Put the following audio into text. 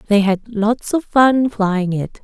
They had lots of fun flying it.